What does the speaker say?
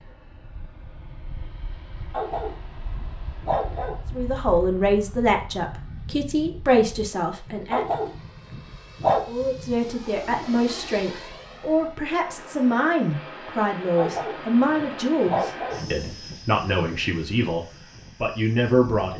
through the hole and raised the latch up. Kitty braced herself, and all exerted their utmost strength. "Or perhaps it's a mine," cried Lois, "a mine of jewels." Not knowing she was evil, "but you never brought